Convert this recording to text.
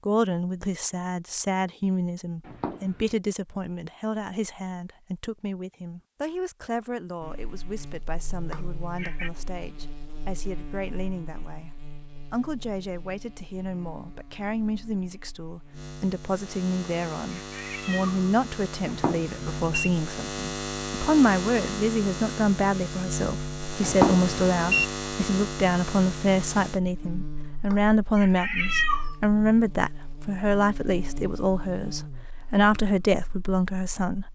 Gordon, with his sad, sad humanism and bitter disappointment, held out his hand and took me with him. Though he was clever at law, it was whispered by some that he would wind up on the stage, as he had a great leaning that way. Uncle JJ waited to hear no more, but carrying me to the music stool and depositing me thereon, warned me not to attempt to leave it before singing something. "Upon my word, Lizzie has not done badly for herself," he said almost aloud, as he looked down upon the fair sight beneath him, and round upon the mountains, and remembered that, for her life at least, it was all hers, and after her death would belong to her son,